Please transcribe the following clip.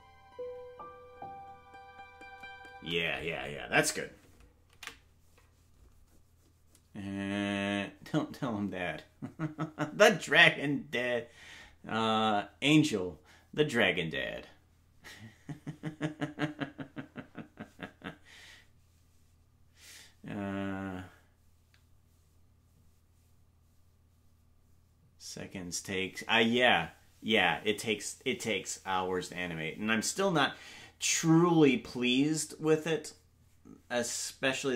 Yeah. That's good. Don't tell him that. The Dragon Dad. Angel. The Dragon Dad. Seconds takes. Yeah. It takes hours to animate, and I'm still not truly pleased with it, especially